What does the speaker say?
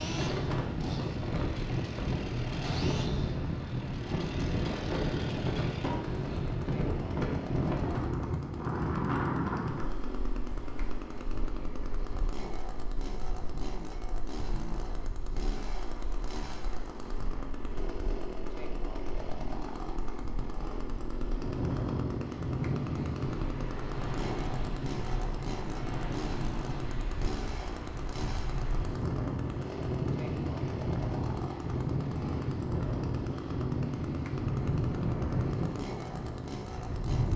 (no speech)